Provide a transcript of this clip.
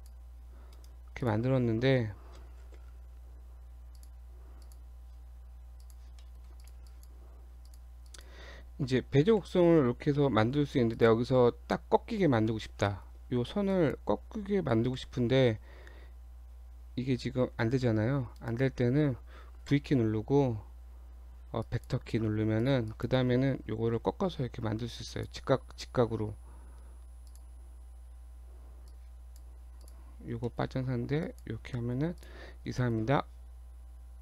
이렇게 만들었는데 이제 배제 곡선을 이렇게 해서 만들 수 있는데 내가 여기서 딱 꺾이게 만들고 싶다. 요 선을 꺾이게 만들고 싶은데 이게 지금 안 되잖아요. 안 될 때는 V키 누르고 벡터 키 누르면은 그 다음에는 요거를 꺾어서 이렇게 만들 수 있어요. 직각으로. 요거 빠져서인데 이렇게 하면은 이상합니다.